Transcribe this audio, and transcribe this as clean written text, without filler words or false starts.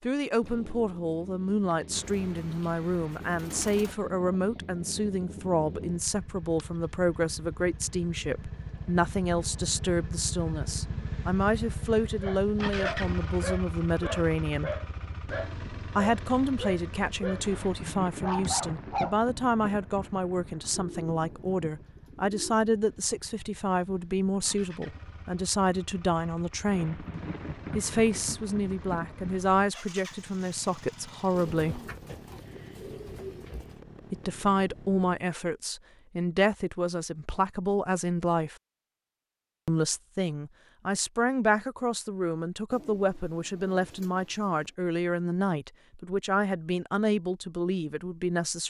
Through the open porthole, the moonlight streamed into my room, and, save for a remote and soothing throb inseparable from the progress of a great steamship, nothing else disturbed the stillness. I might have floated lonely upon the bosom of the Mediterranean. I had contemplated catching the 2:45 from Euston, but by the time I had got my work into something like order, I decided that the 6:55 would be more suitable, and decided to dine on the train. His face was nearly black, and his eyes projected from their sockets horribly. It defied all my efforts. In death it was as implacable as in life. Nameless thing. I sprang back across the room and took up the weapon which had been left in my charge earlier in the night, but which I had been unable to believe it would be necessary